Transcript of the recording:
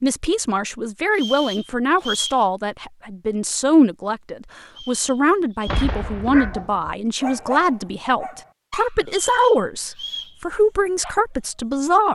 Miss Peasemarsh was very willing, for now her stall, that had been so neglected, was surrounded by people who wanted to buy, and she was glad to be helped. "Carpet is ours! For who brings carpets to bazaar?"